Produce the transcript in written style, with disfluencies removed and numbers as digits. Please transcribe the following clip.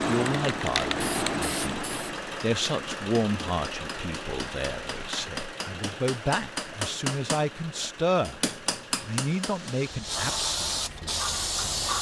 your life-eyes. They're such warm-hearted people there, they say. I will go back as soon as I can stir. I need not make an absence.